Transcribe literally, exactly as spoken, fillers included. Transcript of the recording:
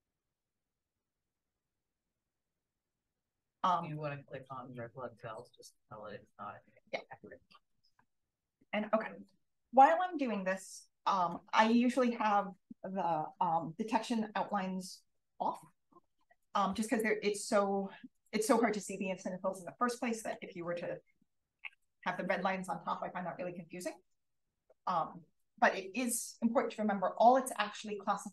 Um, you want to click on red blood cells, just tell it it's not yeah. accurate. And okay, while I'm doing this, um, I usually have the um, detection outlines off, um, just because it's so it's so hard to see the eosinophils in the first place that if you were to have the red lines on top, I find that really confusing. Um, but it is important to remember all it's actually classifying